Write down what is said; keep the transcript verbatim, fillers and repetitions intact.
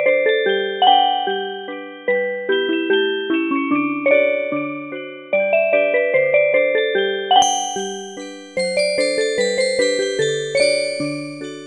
(no speech)